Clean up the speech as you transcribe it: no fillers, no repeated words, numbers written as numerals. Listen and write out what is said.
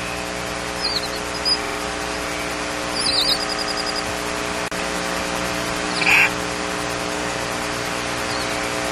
(no speech)